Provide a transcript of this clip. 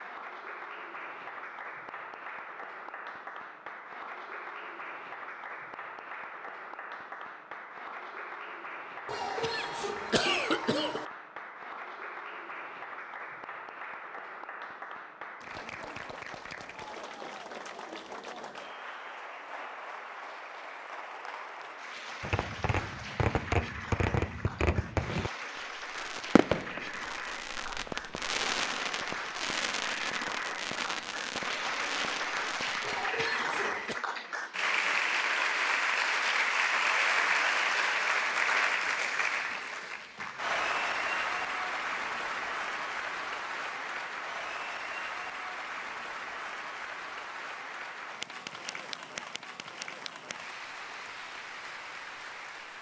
(no speech)